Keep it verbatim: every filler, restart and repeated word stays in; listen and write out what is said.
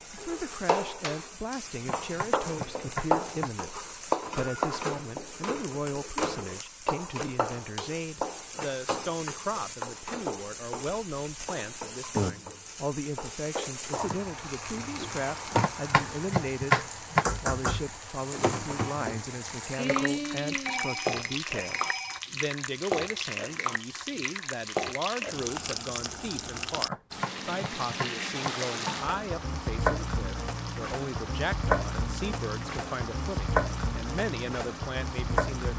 Further crash and blasting of cherished hopes appeared imminent, but at this moment another royal personage came to the inventor's aid. The stone crop and the pennywort are well-known plants of this kind. All the imperfections incidental to the previous craft had been eliminated, while the ship followed approved lines in its mechanical and structural details. Then dig away the sand, and you see that its large roots have gone deep and far. Side poppy is seen growing high up the face of the cliff, where only the jackdaw and seabirds can find a footing, and many another plant may be seen there